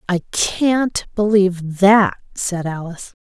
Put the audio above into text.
I can't believe that, said Alice.